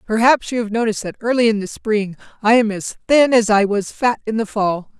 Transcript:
Perhaps you have noticed that early in the spring I am as thin as I was fat in the fall.